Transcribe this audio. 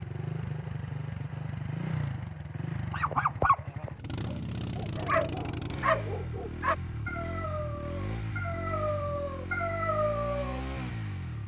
(no speech)